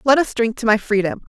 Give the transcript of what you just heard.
Let us drink to my freedom.